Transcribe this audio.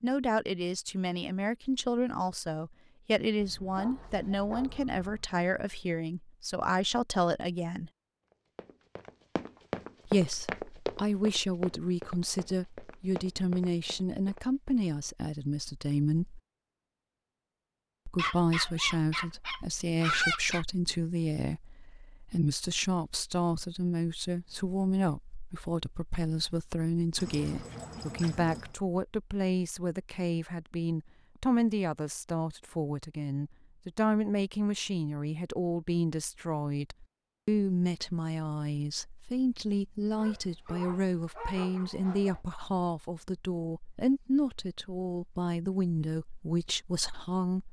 No doubt it is to many American children also, yet it is one that no one can ever tire of hearing, so I shall tell it again. Yes, I wish you would reconsider your determination and accompany us, added Mr. Damon. Goodbyes were shouted as the airship shot into the air, and Mr. Sharp started the motor to warm it up before the propellers were thrown into gear. Looking back toward the place where the cave had been, Tom and the others started forward again. The diamond-making machinery had all been destroyed. Blue met my eyes, faintly lighted by a row of panes in the upper half of the door, and not at all by the window, which was hung